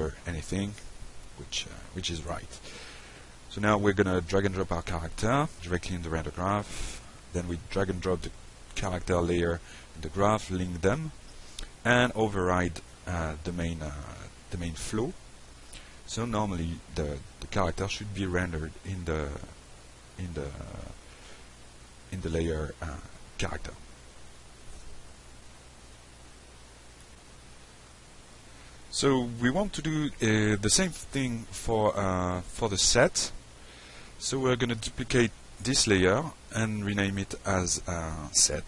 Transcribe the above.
anything, which is right. So now we're going to drag and drop our character directly in the render graph. Then we drag and drop the character layer in the graph, link them, and override the main flow. So normally the character should be rendered in the layer character. So we want to do the same thing for the set. So we're going to duplicate this layer and rename it as set.